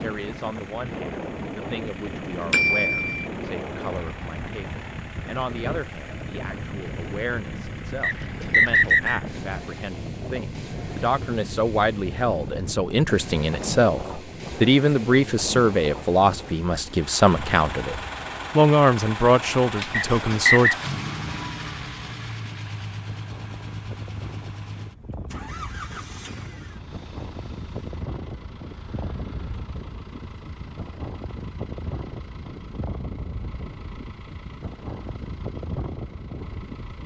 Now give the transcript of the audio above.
There is, on the one hand, the thing of which we are aware, say the color of my paper, and on the other hand the actual awareness itself, the mental act of apprehending the thing. The doctrine is so widely held and so interesting in itself that even the briefest survey of philosophy must give some account of it. Long arms and broad shoulders betoken the swords.